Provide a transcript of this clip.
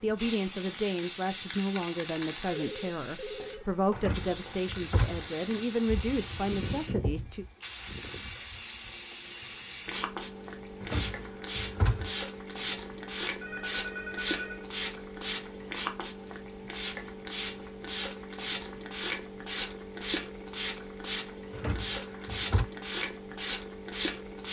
The obedience of the Danes lasted no longer than the present terror, provoked at the devastations of Edred, and even reduced by necessity to...